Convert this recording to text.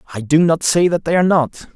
I do not say that they are not.